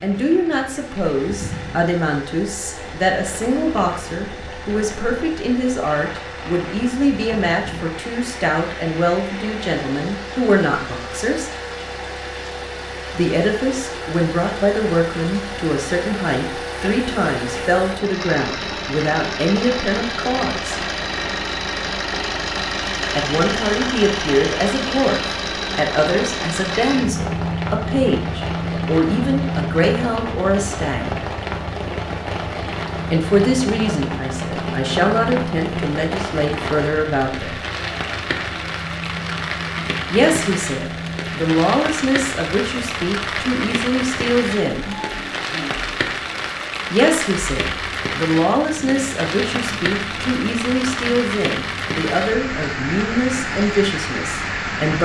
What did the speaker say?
And do you not suppose, Adimantus, that a single boxer, who is perfect in his art, would easily be a match for 2 stout and well-to-do gentlemen who were not boxers? The edifice, when brought by the workmen to a certain height, 3 times fell to the ground without any apparent cause. At one time he appeared as a dwarf, at others as a damsel, a page, or even a greyhound or a stag. And for this reason, I said, I shall not attempt to legislate further about them. Yes, he said, the lawlessness of which you speak too easily steals in. Yes, he said, the lawlessness of which you speak too easily steals in, the other of meanness and viciousness, and